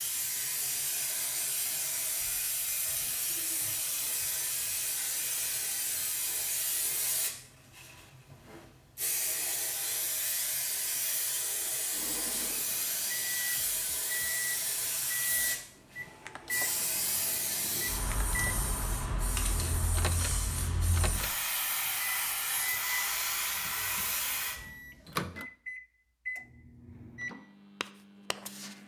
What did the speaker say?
(no speech)